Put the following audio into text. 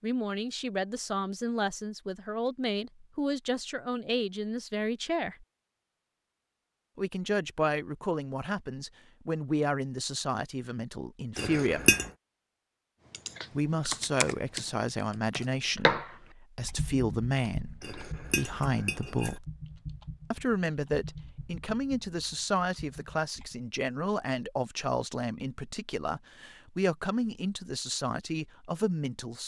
Every morning she read the Psalms in lessons with her old maid, who was just her own age in this very chair. We can judge by recalling what happens when we are in the society of a mental inferior. We must so exercise our imagination as to feel the man behind the book. I have to remember that in coming into the society of the classics in general, and of Charles Lamb in particular, we are coming into the society of a mental